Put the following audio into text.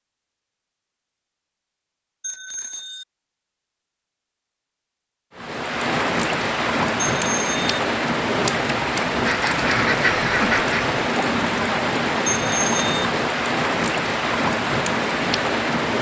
(no speech)